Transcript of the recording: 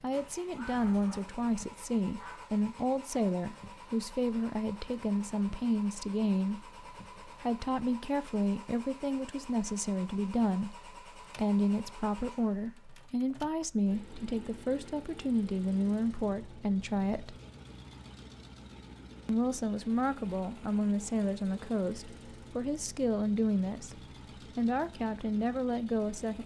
I had seen it done once or twice at sea, and an old sailor, whose favour I had taken some pains to gain, had taught me carefully everything which was necessary to be done, and in its proper order, and advised me to take the first opportunity when we were in port, and try it. Wilson was remarkable among the sailors on the coast for his skill in doing this, and our captain never let go a second